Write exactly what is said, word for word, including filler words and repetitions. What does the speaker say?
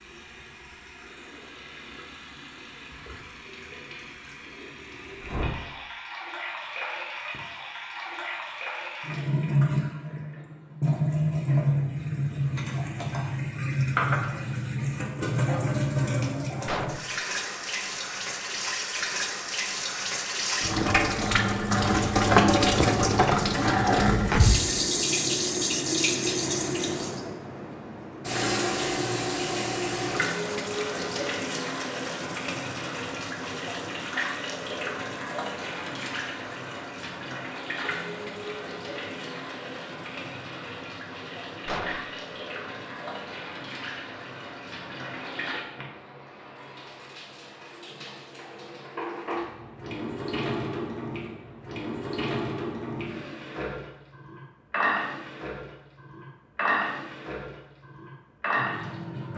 (no speech)